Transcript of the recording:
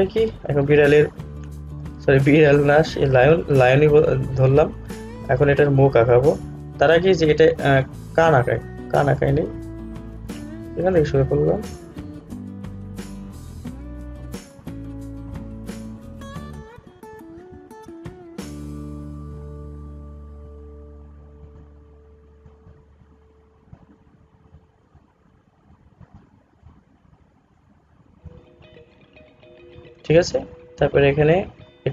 কি এখন বিড়ালের বিড়াল না লায়নই ধরলাম। এখন এটার মুখ আঁকাবো। তার আগে যে এটা কান আঁকাই নেই, এখান থেকে শুরু করলাম। ঠিক আছে, তারপরে এখানে